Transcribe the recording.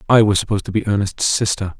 I was supposed to be Ernest's sister.